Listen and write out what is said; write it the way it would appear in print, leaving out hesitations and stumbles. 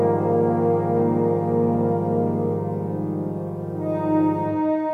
(no speech)